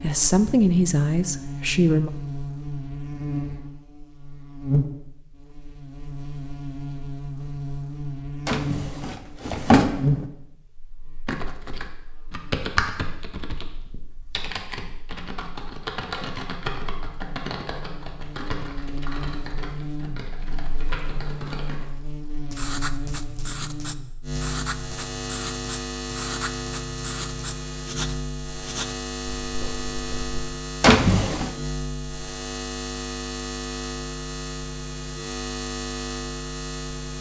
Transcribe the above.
There's something in his eyes, she remarked.